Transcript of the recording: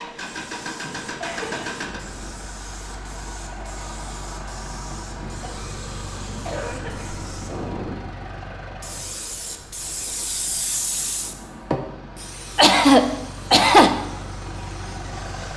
(no speech)